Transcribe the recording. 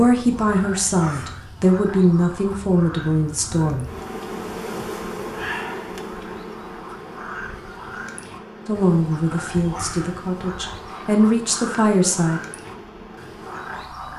Were he by her side, there would be nothing formidable in the storm. Along over the fields to the cottage, and reached the fireside.